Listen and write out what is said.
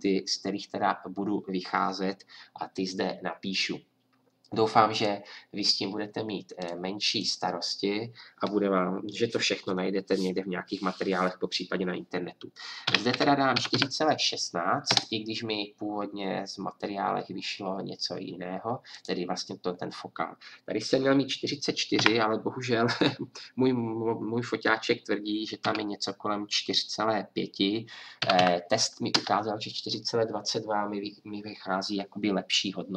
ty, z kterých teda budu vycházet a ty zde napíšu. Doufám, že vy s tím budete mít menší starosti a že to všechno najdete někde v nějakých materiálech, popřípadě na internetu. Zde teda dám 4,16, i když mi původně z materiálech vyšlo něco jiného, tedy vlastně ten fokál. Tady jsem měl mít 44, ale bohužel můj foťáček tvrdí, že tam je něco kolem 4,5. Test mi ukázal, že 4,22 mi vychází jakoby lepší hodnota.